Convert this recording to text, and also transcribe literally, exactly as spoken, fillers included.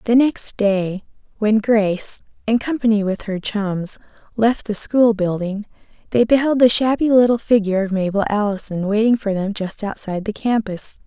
The next day, when Grace, in company with her chums, left the school building, they beheld the shabby little figure of Mabel Allison waiting for them just outside the campus.